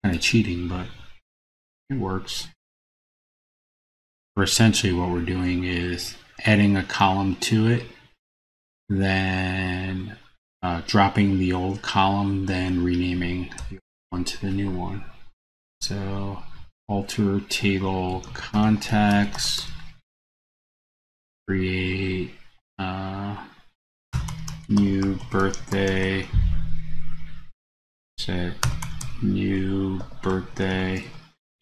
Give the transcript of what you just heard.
Kind of cheating, but it works. Essentially what we're doing is adding a column to it, then dropping the old column, then renaming the old one to the new one. So alter table context, create new birthday, set new birthday,